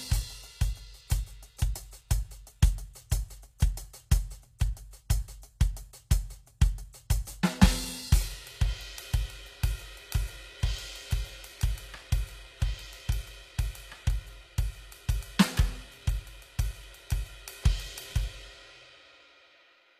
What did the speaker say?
(no speech)